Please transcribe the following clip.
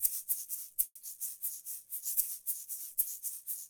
(no speech)